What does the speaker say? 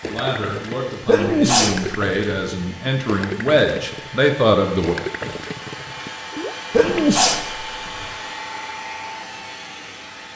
The latter looked upon the Indian trade as an entering wedge. They thought of the